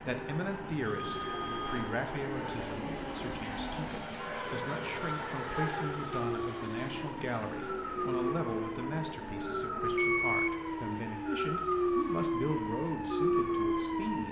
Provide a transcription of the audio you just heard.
That eminent theorist of pre-Raphaelitism, Sir James Tuckett, does not shrink from placing the Madonna of the National Gallery on a level with the masterpieces of Christian art. When beneficent, we must build roads suited to its theme.